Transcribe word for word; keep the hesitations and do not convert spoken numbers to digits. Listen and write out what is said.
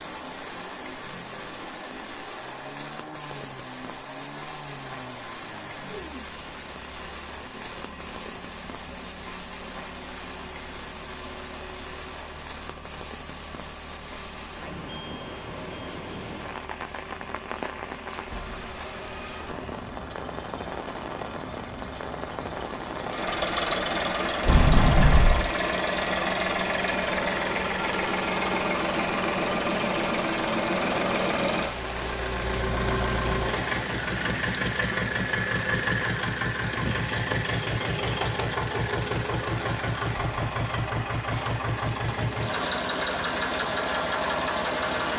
(no speech)